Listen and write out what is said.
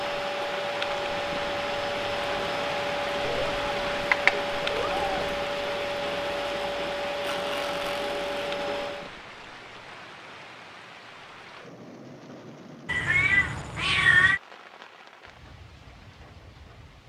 (no speech)